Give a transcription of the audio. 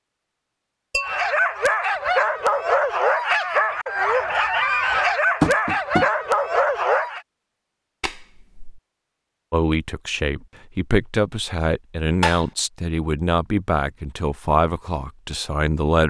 Slowly took shape. He picked up his hat and announced that he would not be back until 5 o'clock to sign the letter.